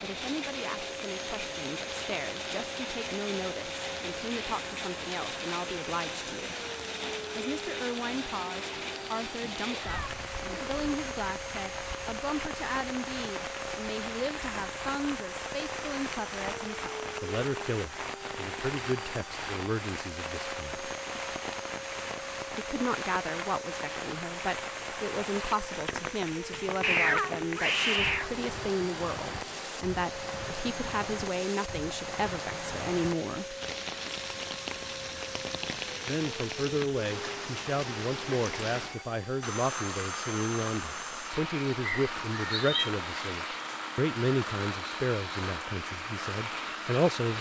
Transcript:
But if anybody asks any questions upstairs, just you take no notice, and seem to talk to something else, and I'll be obliged to you." As Mr. Irwine paused, Arthur jumped up, and filling his glass said, "A bumper to Adam Bede, and may he live to have sons as faithful in supper as himself." "The letter killeth" is a pretty good text for emergencies of this kind. He could not gather what was vexing her, but it was impossible to him to feel otherwise than that she was the prettiest thing in the world, and that, if he could have his way, nothing should ever vex her any more. Then, from further away, he shouted once more to ask if I heard the mockingbird singing yonder, pointing with his whip in the direction of the singing. "A great many kinds of sparrows in that country," he said, "and also